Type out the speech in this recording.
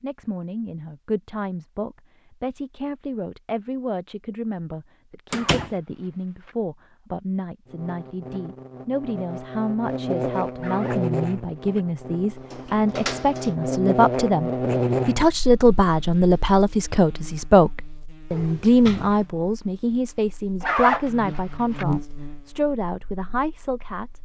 Next morning, in her Good Times book, Betty carefully wrote every word she could remember that Keith had said the evening before about knights and knightly deeds. Nobody knows how much she has helped Malcolm and me by giving us these, and expecting us to live up to them. He touched a little badge on the lapel of his coat as he spoke, and gleaming eyeballs, making his face seem as black as night by contrast, strode out with a high silk hat,